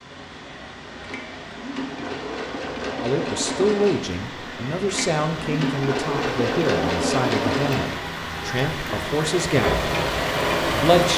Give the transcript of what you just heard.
While it was still raging, another sound came from the top of the hill on the side of the hamlet. Tramp of horses galloping. Bloodshed